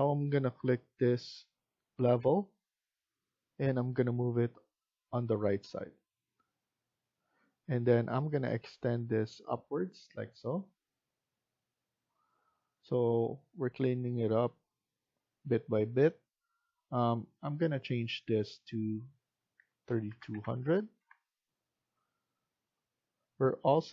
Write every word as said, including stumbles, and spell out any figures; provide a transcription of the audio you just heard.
Now I'm gonna click this level and I'm gonna move it on the right side. And then I'm gonna extend this upwards like so. So we're cleaning it up bit by bit. Um, I'm gonna change this to thirty-two hundred. We're also